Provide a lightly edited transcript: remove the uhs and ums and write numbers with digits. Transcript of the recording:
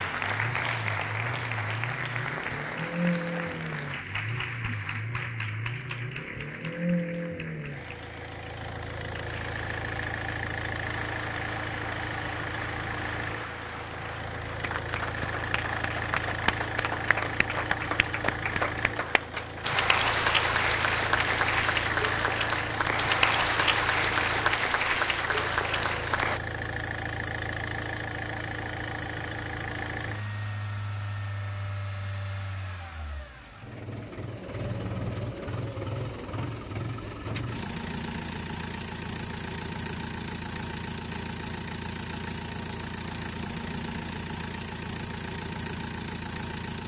(no speech)